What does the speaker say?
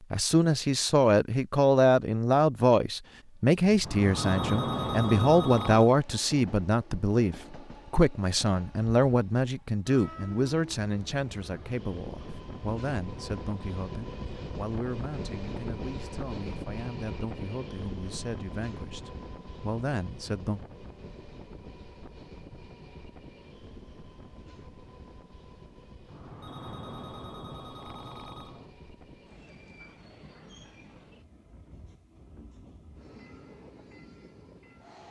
As soon as he saw it, he called out in loud voice, "Make haste here, Sancho, and behold what thou art to see but not to believe. Quick, my son, and learn what magic can do, and wizards and enchanters are capable of." "Well then," said Don Quixote, "while we are mounting, you can at least tell me if I am that Don Quixote whom you said you vanquished." "Well then," said Don